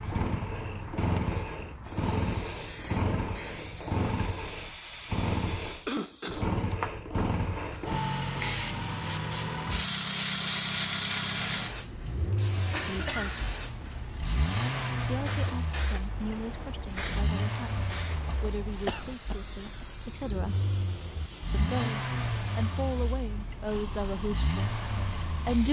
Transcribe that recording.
Numerous questions about our past, whether we were faithlessly, etc. But go and fall away, O Zarathustra, and do